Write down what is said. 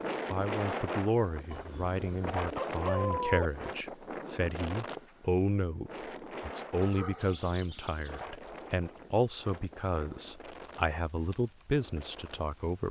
I want the glory of riding in that fine carriage, said he. Oh no, it's only because I am tired, and also because I have a little business to talk over